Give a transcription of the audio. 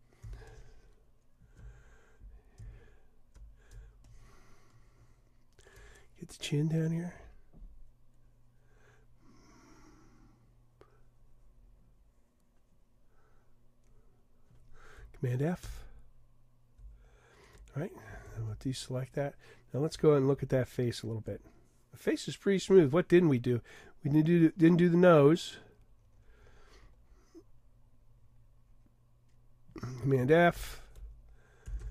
Get the chin down here. Command F. All right, I'm going to deselect that. Now let's go ahead and look at that face a little bit. The face is pretty smooth. What didn't we do? We didn't do the nose. Command F.